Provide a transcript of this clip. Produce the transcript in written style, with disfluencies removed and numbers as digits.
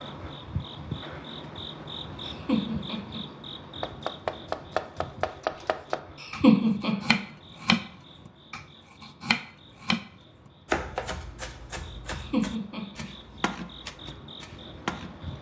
(no speech)